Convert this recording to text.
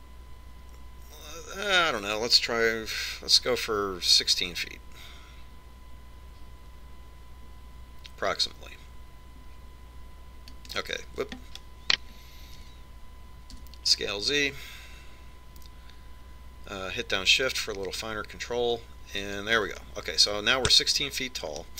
I don't know, let's go for 16 feet. Approximately. Okay, whoop. Scale Z. Hit down shift for a little finer control, and there we go. Okay, so now we're 16 feet tall.